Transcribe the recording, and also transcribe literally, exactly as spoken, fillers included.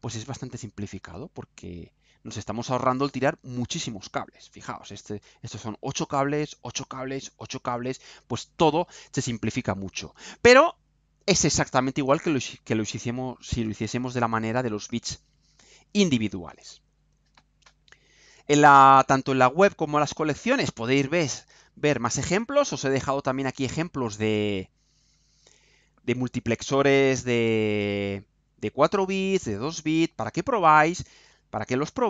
pues es bastante simplificado porque nos estamos ahorrando el tirar muchísimos cables. Fijaos, este, estos son ocho cables, ocho cables, ocho cables, pues todo se simplifica mucho. Pero es exactamente igual que lo, que lo hiciésemos, si lo hiciésemos de la manera de los bits individuales. En la, tanto en la web como en las colecciones podéis ver, ver más ejemplos. Os he dejado también aquí ejemplos de, de multiplexores de, de cuatro bits, de dos bits, para que probáis, para que los probéis.